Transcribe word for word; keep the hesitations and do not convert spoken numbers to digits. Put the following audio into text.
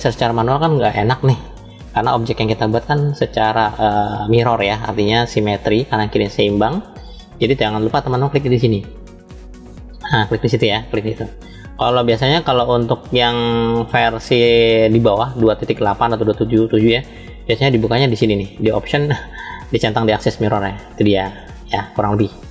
secara manual kan nggak enak nih, karena objek yang kita buat kan secara uh, mirror ya, artinya simetri, kanan kiri seimbang. Jadi jangan lupa teman-teman klik di sini. Nah, klik di situ ya, klik itu. Kalau biasanya kalau untuk yang versi di bawah dua titik delapan atau dua titik tujuh tujuh ya, biasanya dibukanya di sini nih, di option, dicentang di akses mirror ya. Itu dia ya, kurang lebih.